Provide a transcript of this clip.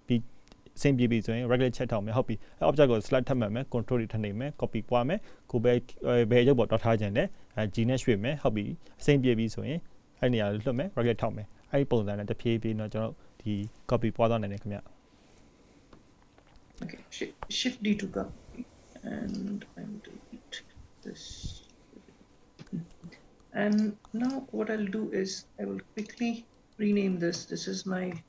ဒီsame ပြပြီးဆိုရင် regular chat ထောက်မယ်ဟုတ်ပြီ object ကို select ထပ်မှတ်မယ် control တွေထပ်နေမယ် copy ပွားမယ်ကိုပဲဘယ်ရုပ်ပေါ်တော့ထားခြင်းလဲG နဲ့ရွှေ့မယ်ဟုတ်ပြီ same ပြပြီးဆိုရင်အဲ့နေရာလွှတ်မယ် regular ထောက်မယ်အဲ့ဒီပုံစံနဲ့တဖြည်းဖြည်းတော့ကျွန်တော်ဒီ copy ပွားသွားနိုင်တယ်ခင်ဗျ Okay, shift D to copy and I'm delete this and now what I'll do is I will quickly rename this is my